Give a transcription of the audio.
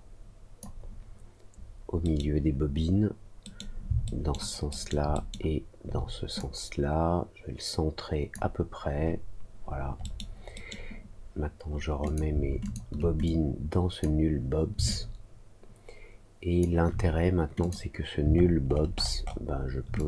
au milieu des bobines, dans ce sens-là et dans ce sens-là. Je vais le centrer à peu près. Voilà. Maintenant, je remets mes bobines dans ce nul bobs. Et l'intérêt maintenant, c'est que ce nul bobs, ben, je peux